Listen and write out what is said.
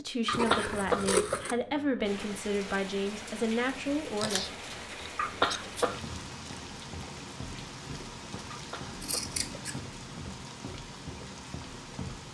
Constitution of the Palatinate had ever been considered by James as a natural or necessary.